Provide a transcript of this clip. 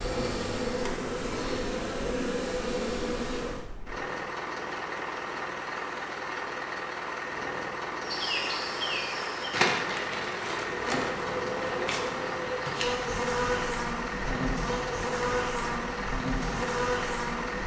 (no speech)